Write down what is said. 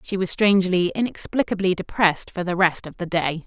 She was strangely, inexplicably depressed for the rest of the day.